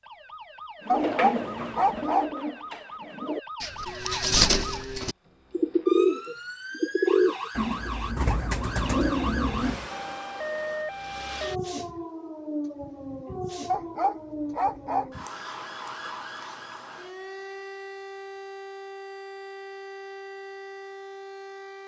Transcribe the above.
(no speech)